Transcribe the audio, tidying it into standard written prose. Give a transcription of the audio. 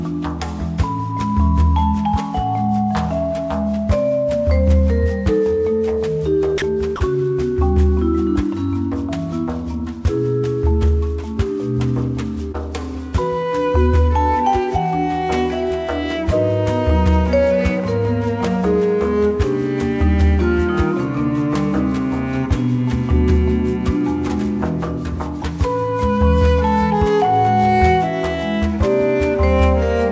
(no speech)